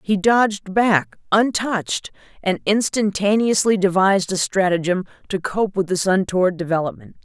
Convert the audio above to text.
He dodged back, untouched, and instantaneously devised a stratagem to cope with this untoward development.